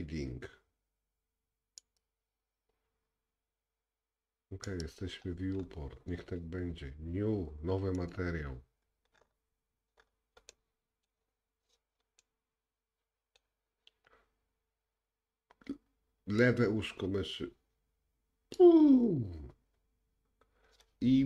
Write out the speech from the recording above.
Reading. Ok, jesteśmy viewport, niech tak będzie. New, nowy materiał. Lewe uszko myszy. I